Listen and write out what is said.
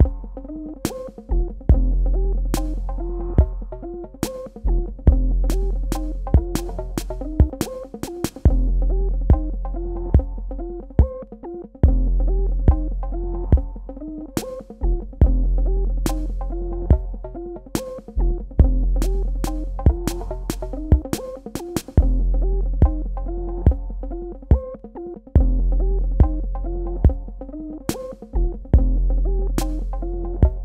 (no speech)